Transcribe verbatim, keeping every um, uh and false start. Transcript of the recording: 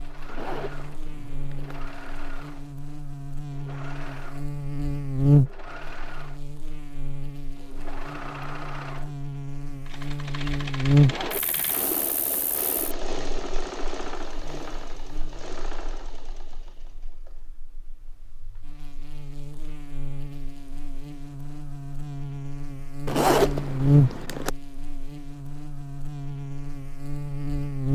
(no speech)